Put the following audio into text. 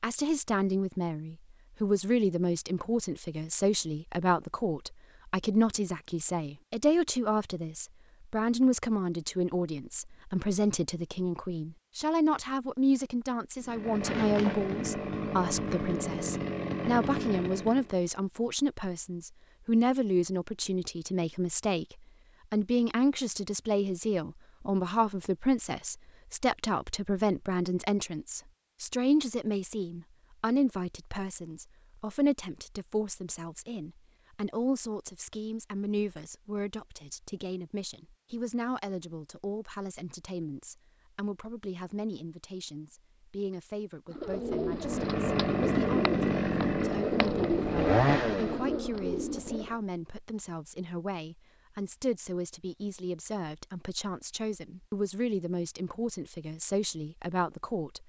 As to his standing with Mary, who was really the most important figure socially about the court, I could not exactly say. A day or two after this, Brandon was commanded to an audience and presented to the King and Queen. "Shall I not have what music and dances I want at my own balls?" asked the Princess. Now Buckingham was one of those unfortunate persons who never lose an opportunity to make a mistake, and being anxious to display his zeal on behalf of the Princess, stepped up to prevent Brandon's entrance. Strange as it may seem, uninvited persons often attempted to force themselves in, and all sorts of schemes and manoeuvres were adopted to gain admission. He was now eligible to all palace entertainments, and would probably have many invitations, being a favourite with both their majesties. It was the honour to open the ball with her, and quite curious to see how men put themselves in her way, and stood so as to be easily observed and perchance chosen, who was really the most important figure socially about the court,